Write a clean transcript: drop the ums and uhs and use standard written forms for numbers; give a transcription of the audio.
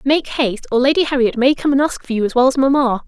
Make haste, or Lady Harriet may come and ask for you as well as Mamma.